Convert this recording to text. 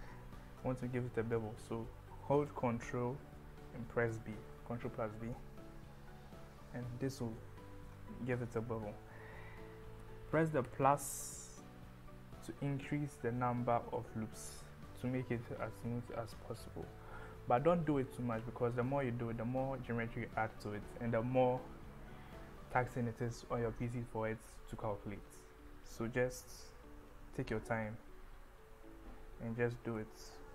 I want to give it a bevel. So hold Ctrl and press B, Ctrl plus B, and this will give it a bevel. Press the plus to increase the number of loops to make it as smooth as possible. But don't do it too much, because the more you do it, the more geometry you add to it, and the more taxing it is on your PC for it to calculate. So just take your time and just do it.